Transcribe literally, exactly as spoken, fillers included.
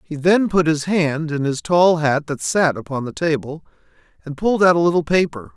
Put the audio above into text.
He then put his hand in his tall hat that sat upon the table, and pulled out a little paper.